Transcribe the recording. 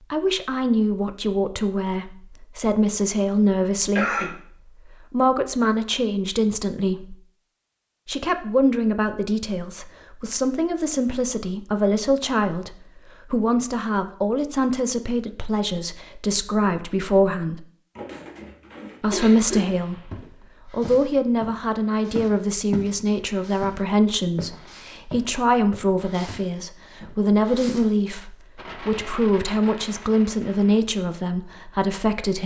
"I wish I knew what you ought to wear," said Mrs. Hale nervously. Margaret's manner changed instantly. She kept wondering about the details, with something of the simplicity of a little child who wants to have all its anticipated pleasures described beforehand. As for Mr. Hale, although he had never had an idea of the serious nature of their apprehensions, he triumphed over their fears with an evident relief, which proved how much his glimpse into the nature of them had affected